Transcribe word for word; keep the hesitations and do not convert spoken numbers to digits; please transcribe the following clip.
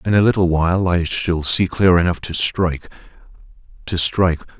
In a little while I shall see clear enough to strike. To strike